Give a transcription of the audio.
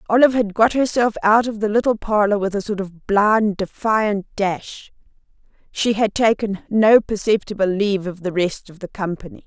Olive had got herself out of the little parlour with a sort of blind, defiant dash. She had taken no perceptible leave of the rest of the company.